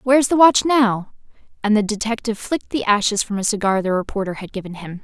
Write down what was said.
"Where's the watch now?" And the detective flicked the ashes from a cigar the reporter had given him.